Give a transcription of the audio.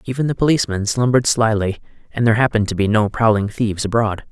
Even the policemen slumbered slyly, and there happened to be no prowling thieves abroad.